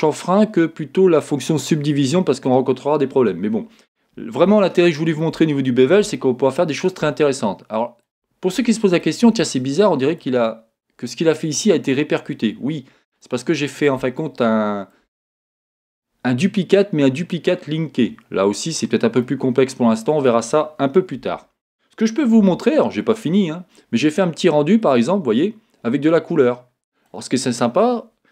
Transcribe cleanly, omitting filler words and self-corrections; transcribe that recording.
chanfrein que plutôt la fonction subdivision parce qu'on rencontrera des problèmes. Mais bon, vraiment l'intérêt que je voulais vous montrer au niveau du bevel, c'est qu'on pourra faire des choses très intéressantes. Alors, pour ceux qui se posent la question, tiens, c'est bizarre, on dirait que ce qu'il a fait ici a été répercuté. Oui, c'est parce que j'ai fait en fin de compte un duplicate, mais un duplicate linké. Là aussi, c'est peut-être un peu plus complexe pour l'instant, on verra ça un peu plus tard. Ce que je peux vous montrer, alors j'ai pas fini, hein, mais j'ai fait un petit rendu par exemple, vous voyez, avec de la couleur. Alors ce qui est sympa,